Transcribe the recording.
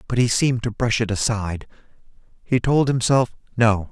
but he seemed to brush it aside. He told himself, no,